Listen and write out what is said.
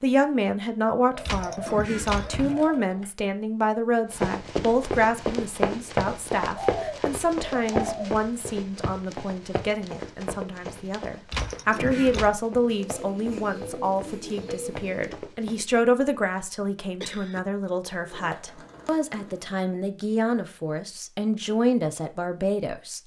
The young man had not walked far before he saw 2 more men standing by the roadside, both grasping the same stout staff, and sometimes one seemed on the point of getting it, and sometimes the other. After he had rustled the leaves only once, all fatigue disappeared, and he strode over the grass till he came to another little turf hut. I was at the time in the Guiana forests and joined us at Barbados.